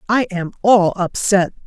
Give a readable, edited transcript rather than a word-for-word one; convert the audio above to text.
I am all upset.